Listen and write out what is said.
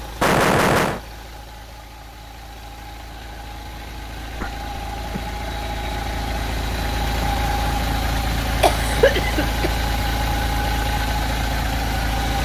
(no speech)